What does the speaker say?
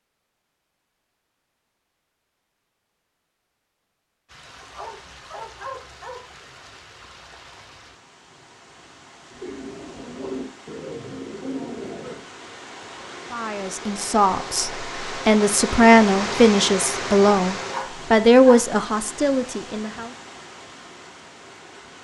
Fires in sobs, and the soprano finishes alone. But there was a hostility in the house.